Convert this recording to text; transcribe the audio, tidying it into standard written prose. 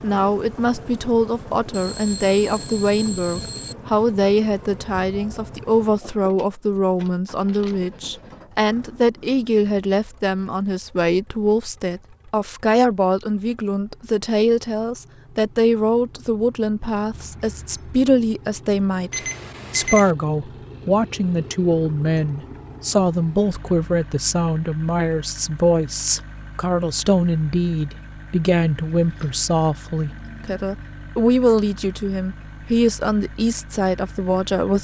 Now it must be told of Ottar and they of the Wainburg, how they had the tidings of the overthrow of the Romans on the ridge, and that Egil had left them on his way to Wulfstead. Of Geirbald and Wiglund the tale tells that they rode the woodland paths as speedily as they might. Spargo, watching the two old men, saw them both quiver at the sound of Meyer's voice. Cardlestone, indeed, began to whimper softly. Kettle, we will lead you to him. He is on the east side of the water with